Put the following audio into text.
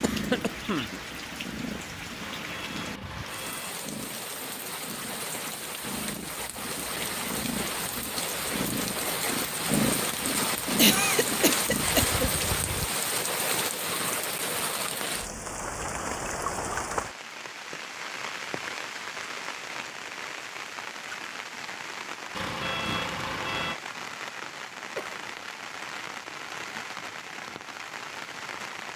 (no speech)